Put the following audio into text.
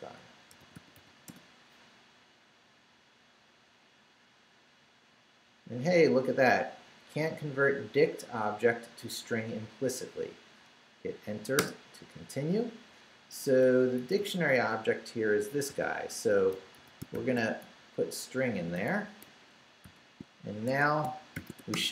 Done. And hey, look at that. Can't convert dict object to string implicitly. Hit enter to continue. So the dictionary object here is this guy. So we're going to put string in there. And now we should